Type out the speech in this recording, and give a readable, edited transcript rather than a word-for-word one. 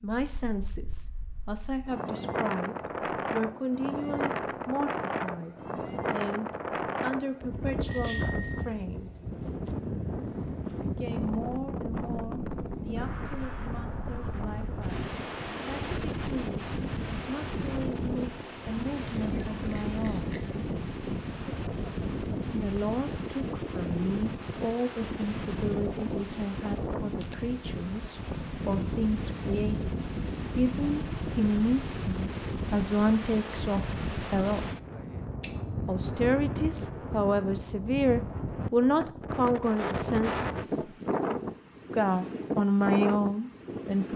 My senses, as I have described, were continually mortified and under perpetual restraint. I became more and more the absolute master of my body, such a degree as not to admit a movement of my own. The Lord took from me all the sensibility which I had for the creatures or things created, even in an instant, as one takes off a robe. Austerities, however severe, will not conquer the senses. God, on my own and